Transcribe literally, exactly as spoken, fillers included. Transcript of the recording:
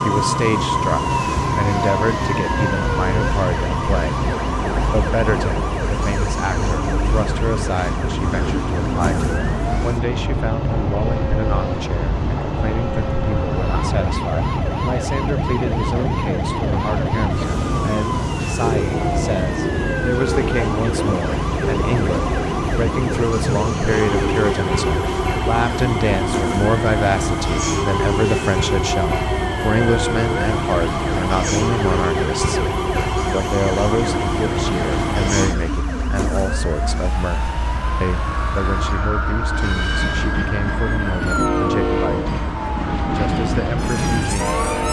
He was stage-struck and endeavored to get even a minor part in a play. But Betterton, the famous actor, thrust her aside when she ventured to apply to him. One day she found him lolling in an armchair and complaining that the people were not satisfied. Lysander pleaded his own case for the heart of Hermia, and, sighing, says, "There was the king once more, and England, breaking through its long period of Puritanism, laughed and danced with more vivacity than ever the French had shown. For Englishmen at heart are not only monarchists, but they are lovers of good cheer and merrymaking and all sorts of mirth." But when she heard these tunes, she became for the moment a Jacobite, just as the Empress Eugenie